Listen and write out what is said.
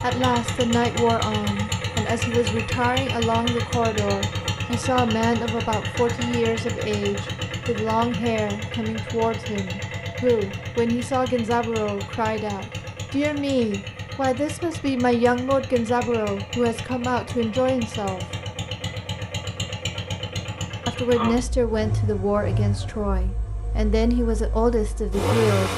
At last the night wore on, and as he was retiring along the corridor, he saw a man of about 40 years of age, with long hair, coming towards him, who, when he saw Genzaburo, cried out, "Dear me! Why, this must be my young Lord Genzaburo, who has come out to enjoy himself." Afterward Nestor went to the war against Troy, and then he was the oldest of the heroes